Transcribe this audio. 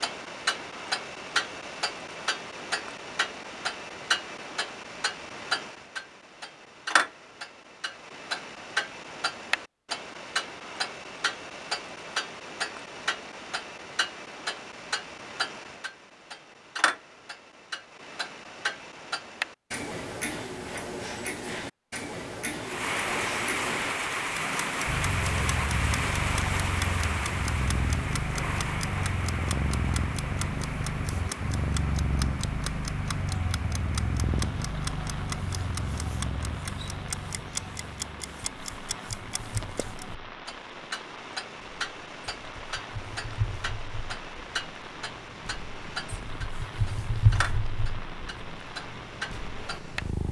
(no speech)